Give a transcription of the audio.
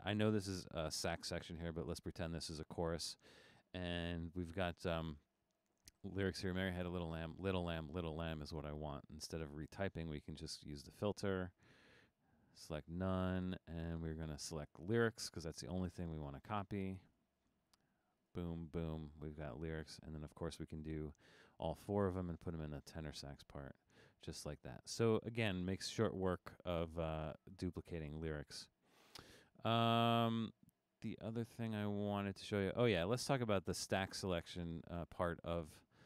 I know this is a sax section here, but let's pretend this is a chorus. And we've got lyrics here. Mary had a little lamb. Little lamb is what I want. Instead of retyping, we can just use the filter, select none, and we're going to select lyrics because that's the only thing we want to copy. Boom, boom, we've got lyrics. And then, of course, we can do all 4 of them and put them in a tenor sax part, just like that. So, again, makes short work of duplicating lyrics. The other thing I wanted to show you, oh, yeah, let's talk about the stack selection part of